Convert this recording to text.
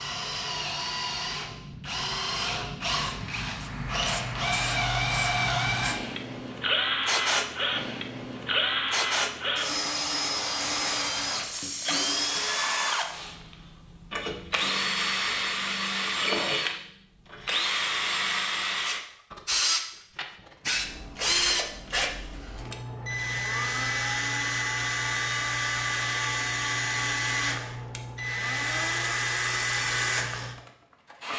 (no speech)